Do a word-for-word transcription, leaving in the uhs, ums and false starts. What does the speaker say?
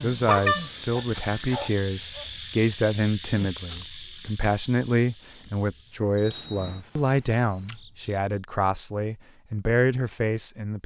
Those eyes, filled with happy tears, gazed at him timidly, compassionately, and with joyous love. "Lie down," she added crossly, and buried her face in the